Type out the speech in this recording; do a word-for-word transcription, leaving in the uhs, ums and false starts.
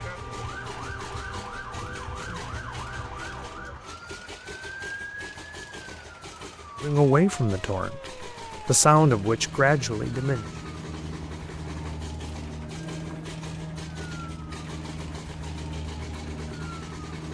away from the torrent, the sound of which gradually diminished.